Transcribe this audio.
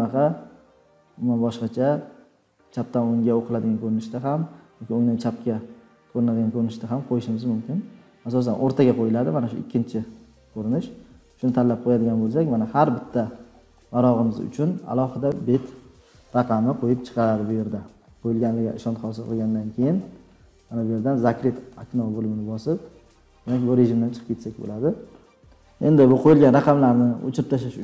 Bunaqa umuman boshqacha chapdan o'ngga o'qiladigan ko'rinishda ham yoki o'ngdan chapga ko'rinadigan ko'rinishda ham qo'yishimiz mumkin. Asosan o'rtaga qo'yiladi, mana shu ikkinchi ko'rinish. Shuni tanlab qo'yadigan bo'lsak, mana har bitta varog'imiz uchun alohida bet raqami qo'yib chiqaradi bu yerda. Qo'yilganligiga ishonch hosil qilgandan keyin mana bu yerdan zakrit okno bo'limini bosib, demak bu rejimdan chiqib ketsak bo'ladi. Endi bu qo'yilgan raqamlarni o'chirib tashlash